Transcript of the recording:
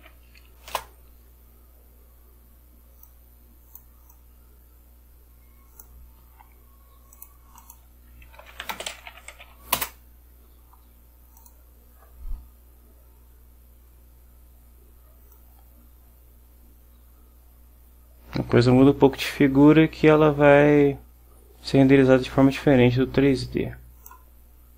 Depois eu mudo um pouco de figura que ela vai ser renderizada de forma diferente do 3D.